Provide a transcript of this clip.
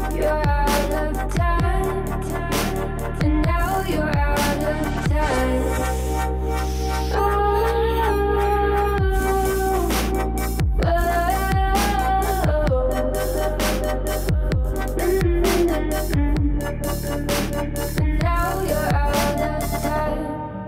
you're out of time, and now you're out of time.